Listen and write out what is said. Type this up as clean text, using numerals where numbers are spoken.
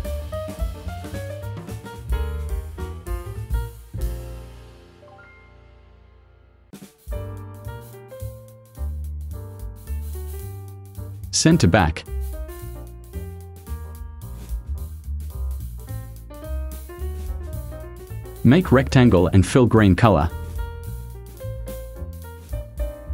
Center back. Make rectangle and fill green color.